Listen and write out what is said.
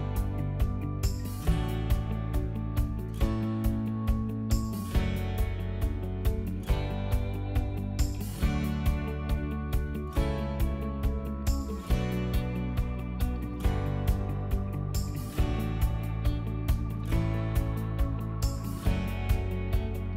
(no speech)